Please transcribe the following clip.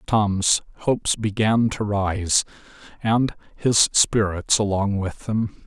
Tom's hopes began to rise, and his spirits along with them.